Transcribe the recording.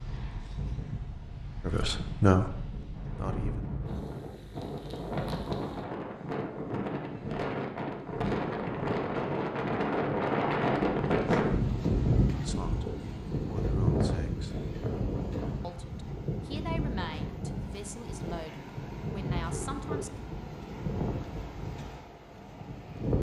Nervous? No, not even. Soft, for their own sakes. Altered. Here they remain until the vessel is loaded, when they are sometimes